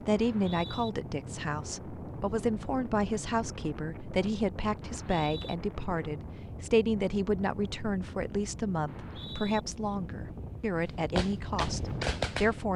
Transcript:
That evening I called at Dick's house, but was informed by his housekeeper that he had packed his bag and departed, stating that he would not return for at least a month, perhaps longer, at any cost. Therefore